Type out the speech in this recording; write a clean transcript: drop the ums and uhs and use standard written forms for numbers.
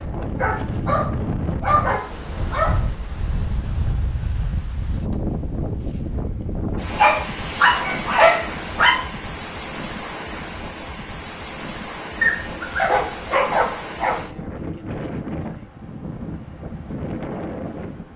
(no speech)